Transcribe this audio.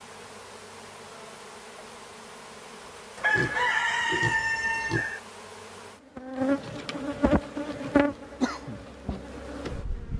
(no speech)